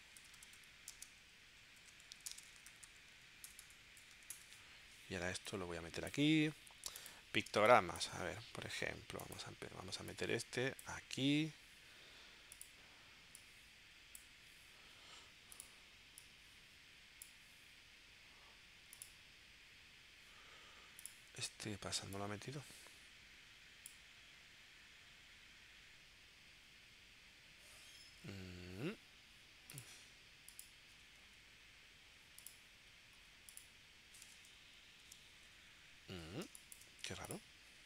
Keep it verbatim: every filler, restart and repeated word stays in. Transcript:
Y ahora esto lo voy a meter aquí. Pictogramas, a ver, por ejemplo, vamos a, vamos a meter este aquí. Este, ¿qué pasa? ¿No lo ha metido? Mm. Mm. Qué raro.